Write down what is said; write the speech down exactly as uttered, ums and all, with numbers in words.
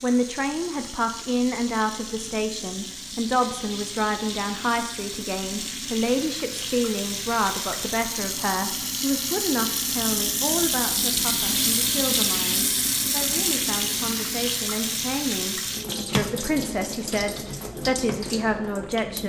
When the train had puffed in and out of the station, and Dobson was driving down High Street again, her ladyship's feelings rather got the better of her. She was good enough to tell me all about her papa and the silver mine, and I really found the conversation entertaining. "Picture of the princess," he said. "That is, if you have no objection."